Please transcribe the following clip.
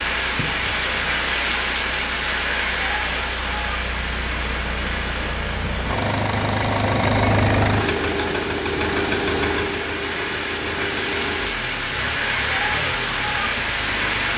(no speech)